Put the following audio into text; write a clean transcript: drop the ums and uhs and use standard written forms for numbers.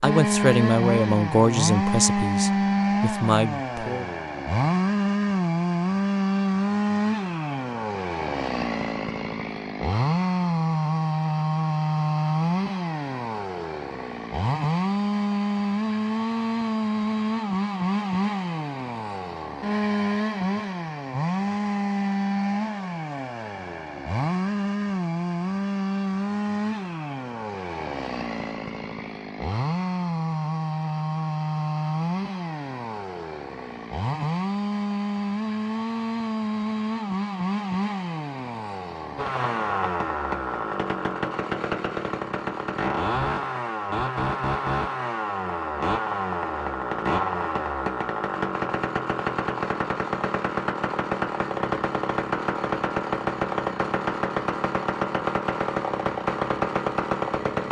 I went threading my way among gorges and precipices with my pole.